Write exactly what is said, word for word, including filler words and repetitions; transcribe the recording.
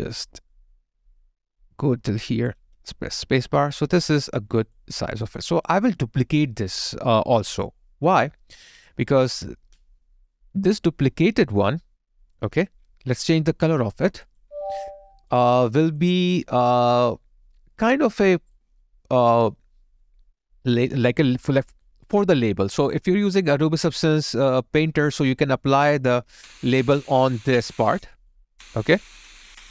just go till here, press spacebar. So this is a good size of it. So I will duplicate this uh, also. Why? Because this duplicated one, okay, let's change the color of it, uh, will be uh, kind of a uh, like a for, for the label. So if you're using Adobe Substance uh, Painter, so you can apply the label on this part, okay.